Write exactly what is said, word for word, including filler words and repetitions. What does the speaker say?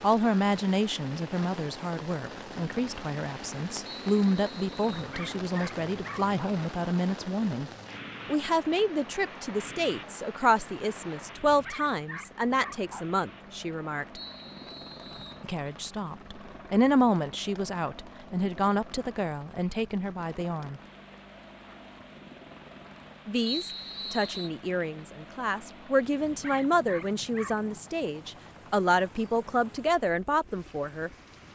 All her imaginations of her mother's hard work, increased by her absence, loomed up before her till she was almost ready to fly home without a minute's warning. We have made the trip to the States across the isthmus twelve times, and that takes a month, she remarked. The carriage stopped, and in a moment she was out and had gone up to the girl and taken her by the arm. These, touching the earrings and clasp, were given to my mother when she was on the stage. A lot of people clubbed together and bought them for her.